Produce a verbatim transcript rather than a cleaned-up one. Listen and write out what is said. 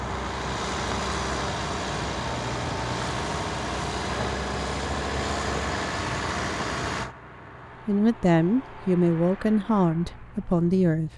And with them you may walk unharmed upon the earth.